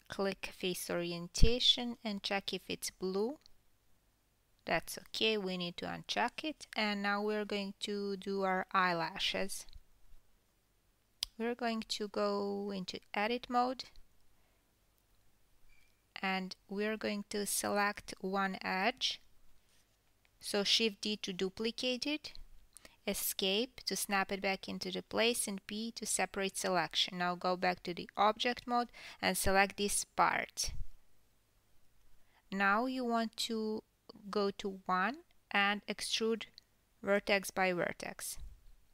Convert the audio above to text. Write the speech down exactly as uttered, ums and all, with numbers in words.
Click face orientation and check if it's blue. That's okay, we need to uncheck it. And now we're going to do our eyelashes. We're going to go into edit mode and we're going to select one edge. So Shift D to duplicate it, Escape to snap it back into the place, and P to separate selection. Now go back to the object mode and select this part. Now you want to go to one and extrude vertex by vertex.